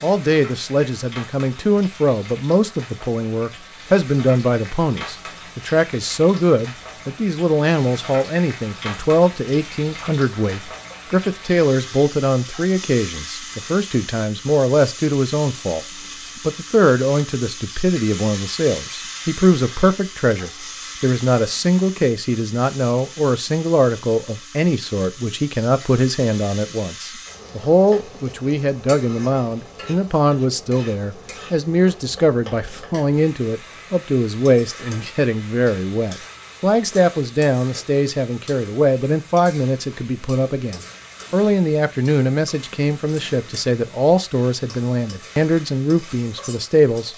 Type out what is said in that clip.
All day the sledges have been coming to and fro, but most of the pulling work has been done by the ponies. The track is so good that these little animals haul anything from 12 to 18 hundredweight. Griffith Taylor's bolted on 3 occasions, the first 2 times more or less due to his own fault, but the third owing to the stupidity of one of the sailors. He proves a perfect treasure. There is not a single case he does not know, or a single article of any sort which he cannot put his hand on at once. The hole which we had dug in the mound in the pond was still there, as Meares discovered by falling into it up to his waist and getting very wet. Flagstaff was down, the stays having carried away, but in 5 minutes it could be put up again. Early in the afternoon a message came from the ship to say that all stores had been landed. Standards and roof beams for the stables